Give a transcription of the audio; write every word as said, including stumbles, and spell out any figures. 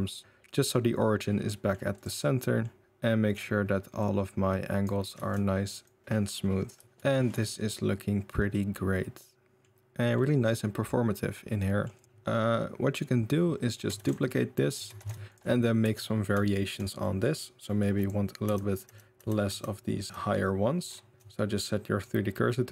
just so the origin is back at the center, and make sure that all of my angles are nice and smooth. And this is looking pretty great and really nice and performative in here. Uh, what you can do is just duplicate this and then make some variations on this. So maybe you want a little bit less of these higher ones. So just set your three D cursor to